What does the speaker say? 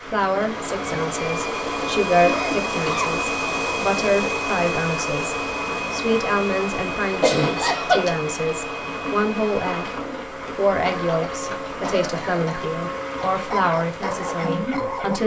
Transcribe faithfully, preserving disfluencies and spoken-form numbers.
Flour, six ounces. Sugar, six ounces. Butter, five ounces. Sweet almonds and pine seeds, two ounces. One whole egg. Four egg yolks, a taste of lemon peel, or flour if necessary, until